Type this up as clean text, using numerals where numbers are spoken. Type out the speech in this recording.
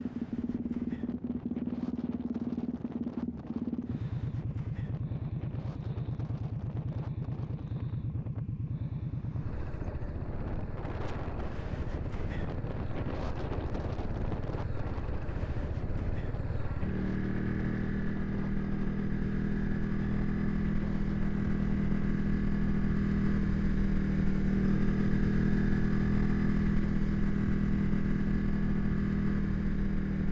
(no speech)